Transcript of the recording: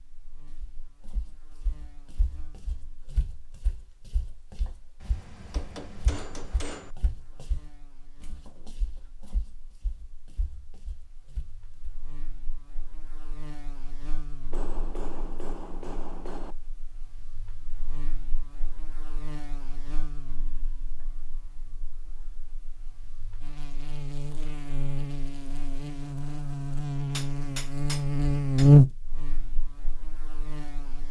(no speech)